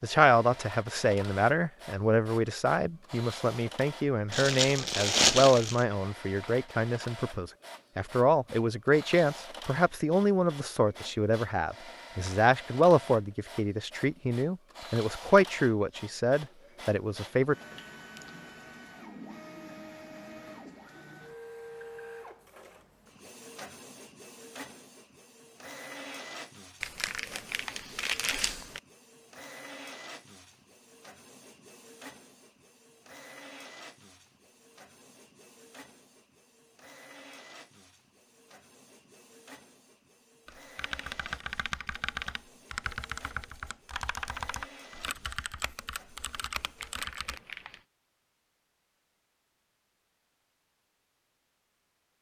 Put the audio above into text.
The child ought to have a say in the matter, and whatever we decide, you must let me thank you in her name as well as my own for your great kindness in proposing. After all, it was a great chance, perhaps the only one of the sort that she would ever have. Mrs. Ashe could well afford to give Katie this treat, he knew, and it was quite true what she said, that it was a favorite.